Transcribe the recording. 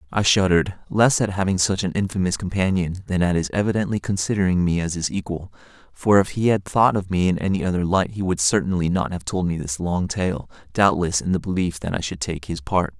I shuddered, less at having such an infamous companion than at his evidently considering me as his equal, for if he had thought of me in any other light he would certainly not have told me this long tale, doubtless in the belief that I should take his part.